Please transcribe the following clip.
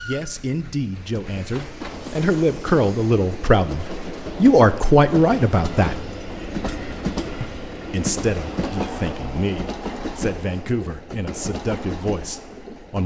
Yes, indeed, Jo answered, and her lip curled a little proudly. You are quite right about that. Instead of you thanking me, said Vancouver in a seductive voice.